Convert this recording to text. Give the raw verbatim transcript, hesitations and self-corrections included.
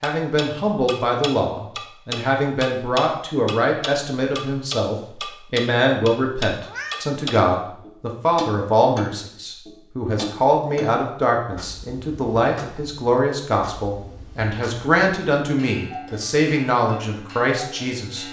having been humbled by the law, and having been brought to a right estimate of himself, a man will repent unto God, the Father of all mercies, who has called me out of darkness into the light of his glorious gospel, and has granted unto me the saving knowledge of Christ Jesus,